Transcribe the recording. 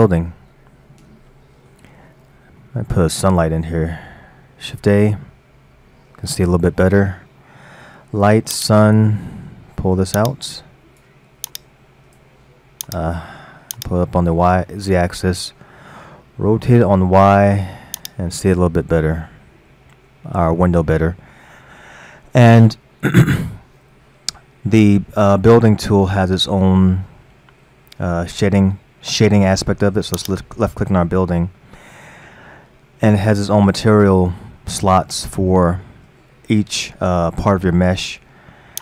building. I put a sunlight in here. Shift A. Can see a little bit better. Light, sun. Pull this out. Pull it up on the Z-axis. Rotate it on Y and see it a little bit better. Our window better. And the building tool has its own shading aspect of it. So let's left click on our building, and it has its own material slots for each part of your mesh.